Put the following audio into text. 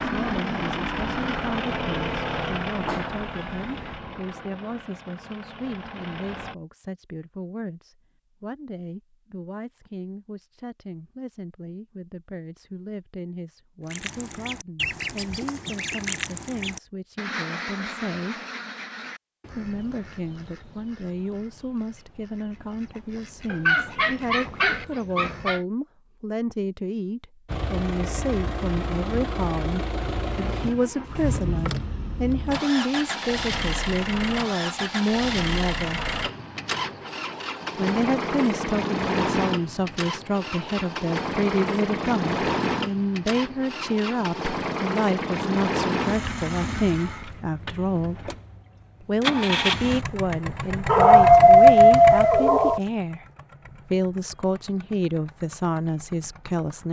Small increases also sounded great. The walk I took with him, whose their voices were so sweet and they spoke such beautiful words. One day the wise King was chatting pleasantly with the birds who lived in his wonderful garden, and these are some of the things which he heard them say. "Remember, King, that one day you also must give an account of your sins. You had a comfortable home, plenty to eat, and were safe from every harm. But he was a prisoner, and having these visitors made him realize it more than ever." When they had finished talking, Hansel softly stroked the head of the pretty little dog, and bade her cheer up. Life was not so dreadful a thing, after all. "We'll make a big one and fly it way up in the air." Feel the scorching heat of the sun as his carelessness